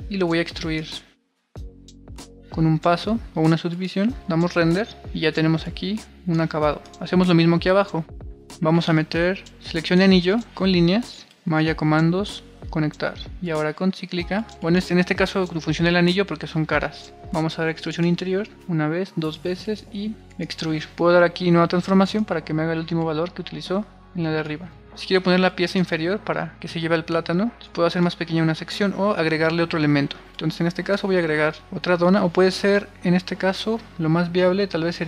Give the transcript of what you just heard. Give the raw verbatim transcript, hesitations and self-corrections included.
y lo voy a extruir con un paso o una subdivisión. Damos render y ya tenemos aquí un acabado. Hacemos lo mismo aquí abajo. Vamos a meter selección de anillo con líneas, malla comandos, conectar, y ahora con cíclica, bueno, en este caso funciona el anillo porque son caras. Vamos a dar extrusión interior una vez, dos veces y extruir. Puedo dar aquí nueva transformación para que me haga el último valor que utilizó en la de arriba. Si quiero poner la pieza inferior para que se lleve el plátano, puedo hacer más pequeña una sección o agregarle otro elemento. Entonces en este caso voy a agregar otra dona, o puede ser en este caso lo más viable tal vez sería